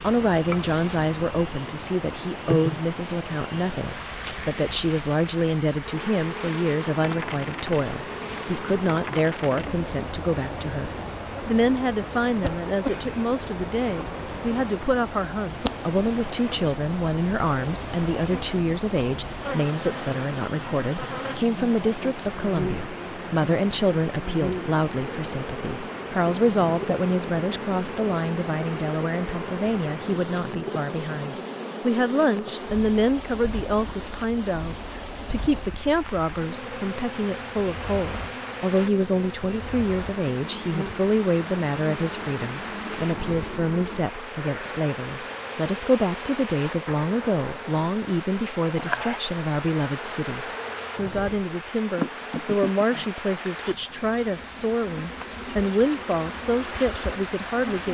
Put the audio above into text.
On arriving, John's eyes were opened to see that he owed Mrs. Lecount nothing, but that she was largely indebted to him for years of unrequited toil. He could not, therefore, consent to go back to her. The men had to find them, and as it took most of the day, we had to put off our hunt. A woman with 2 children, one in her arms, and the other 2 years of age, names, etc., not recorded, came from the District of Columbia. Mother and children appealed loudly for sympathy. Charles resolved that when his brothers crossed the line dividing Delaware and Pennsylvania, he would not be far behind. We had lunch, and the men covered the elk with pine boughs to keep the camp robbers from pecking it full of holes. Although he was only 23 years of age, he had fully weighed the matter of his freedom, and appeared firmly set against slavery. Let us go back to the days of long ago, long even before the destruction of our beloved city. We got into the timber. There were marshy places which tried us sorely, and windfalls so thick that we could hardly get